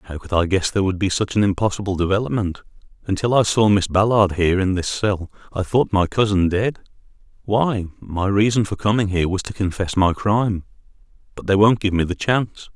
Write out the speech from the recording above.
How could I guess there would be such an impossible development? Until I saw Miss Ballard here in this cell, I thought my cousin dead. Why, my reason for coming here was to confess my crime. But they won't give me the chance.